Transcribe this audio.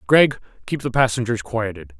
Greg, keep the passengers quieted.